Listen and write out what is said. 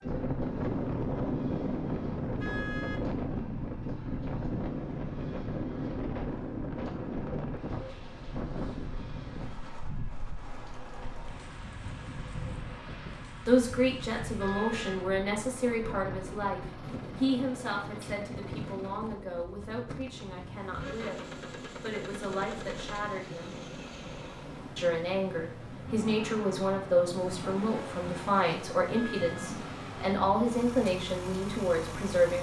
Those great jets of emotion were a necessary part of his life. He himself had said to the people long ago, "Without preaching I cannot live," but it was a life that shattered him. And anger. His nature was one of those most remote from defiance or impudence, and all his inclination leaned towards preserving